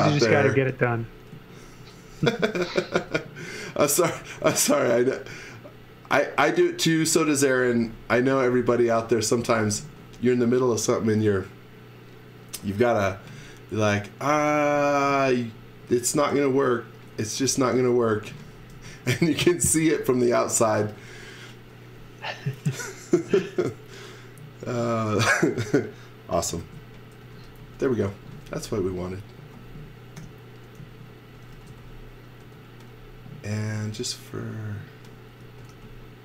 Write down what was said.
You just got to get it done. I'm sorry. I do it too. So does Aaron. I know everybody out there. Sometimes you're in the middle of something and you've got to be like, it's not going to work. It's just not going to work. And you can see it from the outside. Awesome. There we go. That's what we wanted. And just for